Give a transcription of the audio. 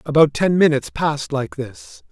About 10 minutes passed like this.